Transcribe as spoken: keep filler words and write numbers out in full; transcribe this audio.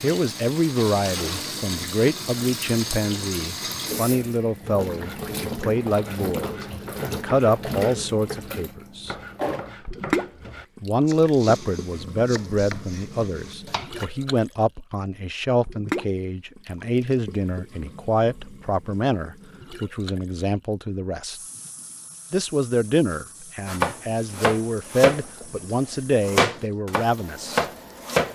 Here was every variety, from the great ugly chimpanzee, funny little fellows who played like boys, and cut up all sorts of capers. One little leopard was better bred than the others, for he went up on a shelf in the cage and ate his dinner in a quiet, proper manner, which was an example to the rest. This was their dinner, and as they were fed but once a day, they were ravenous.